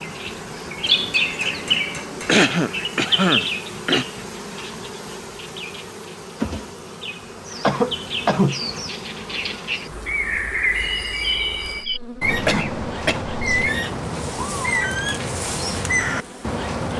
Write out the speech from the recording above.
(no speech)